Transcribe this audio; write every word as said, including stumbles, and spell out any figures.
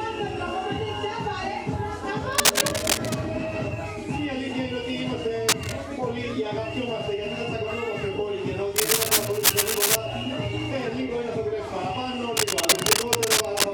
(no speech)